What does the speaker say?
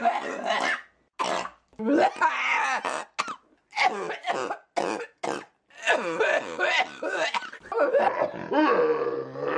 (no speech)